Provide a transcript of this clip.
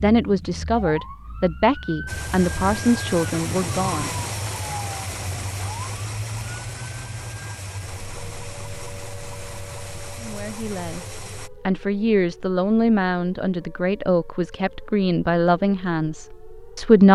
Then it was discovered that Becky and the Parsons children were gone. Where he lay. And for years the lonely mound under the great oak was kept green by loving hands. This would not